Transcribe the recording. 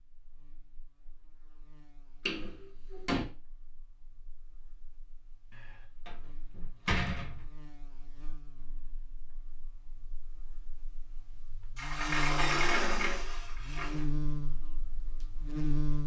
(no speech)